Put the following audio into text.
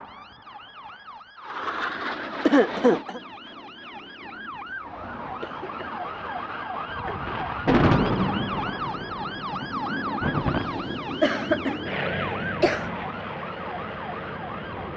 (no speech)